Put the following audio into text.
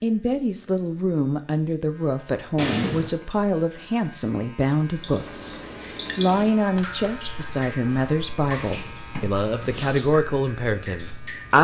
In Betty's little room under the roof at home was a pile of handsomely bound books. Lying on a chest beside her mother's Bible. The of the categorical imperative.